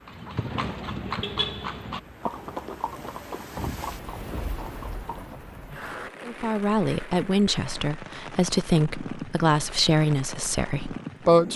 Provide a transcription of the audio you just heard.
Our rally at Winchester as to think a glass of sherry necessary. But